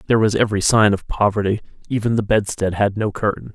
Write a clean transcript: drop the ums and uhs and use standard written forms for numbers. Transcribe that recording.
There was every sign of poverty. Even the bedstead had no curtain.